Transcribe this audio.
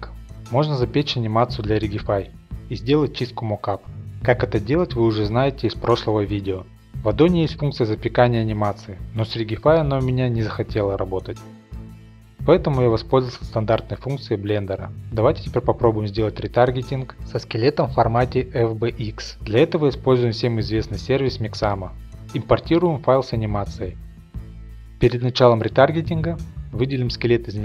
Можно запечь анимацию для Reagify и сделать чистку мокап. Как это делать, вы уже знаете из прошлого видео. В Addon есть функция запекания анимации, но с Reagify она у меня не захотела работать. Поэтому я воспользовался стандартной функцией блендера. Давайте теперь попробуем сделать ретаргетинг со скелетом в формате FBX. Для этого используем всем известный сервис Mixamo. Импортируем файл с анимацией. Перед началом ретаргетинга выделим скелет из